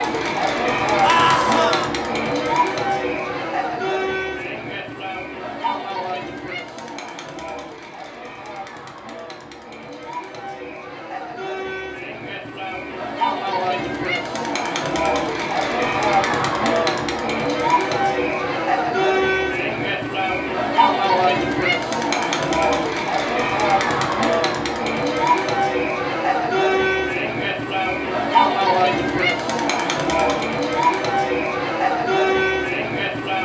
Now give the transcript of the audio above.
(no speech)